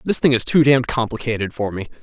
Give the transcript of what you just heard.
This thing is too damned complicated for me.